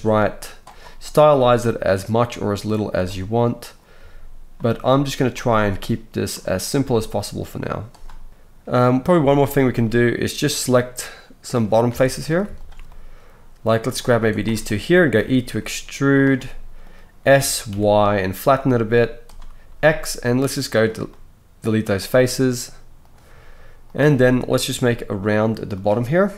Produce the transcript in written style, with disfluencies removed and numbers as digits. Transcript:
Right, stylize it as much or as little as you want, but I'm just going to try and keep this as simple as possible for now. Probably one more thing we can do is just select some bottom faces here. Like, let's grab maybe these two here and go E to extrude, S, Y, and flatten it a bit, X, and let's just go to delete those faces. And then let's just make a round at the bottom here.